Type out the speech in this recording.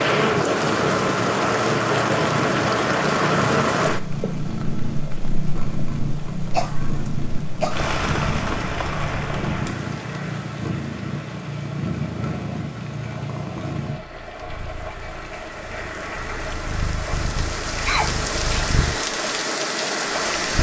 (no speech)